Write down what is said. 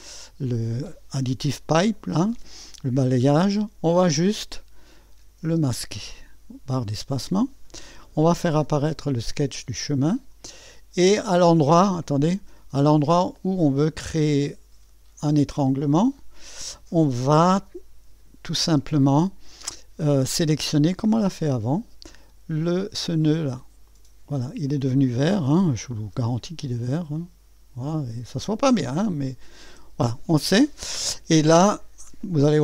le additive pipe, là, le balayage, on va juste le masquer. Barre d'espacement. On va faire apparaître le sketch du chemin. Et à l'endroit, attendez, à l'endroit où on veut créer un étranglement, on va tout simplement sélectionner, comme on l'a fait avant, ce nœud là. Voilà, il est devenu vert, hein, je vous garantis qu'il est vert. Hein. Voilà, et ça ne se voit pas bien, hein, mais voilà, on sait. Et là, vous allez